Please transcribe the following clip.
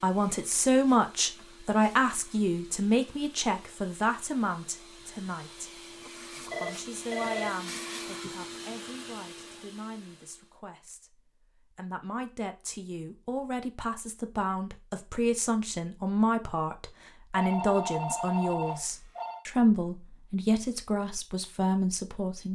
I want it so much that I ask you to make me a cheque for that amount tonight. Conscious though I am that you have every right to deny me this request, and that my debt to you already passes the bound of pre-assumption on my part and indulgence on yours. Tremble, and yet its grasp was firm and supporting.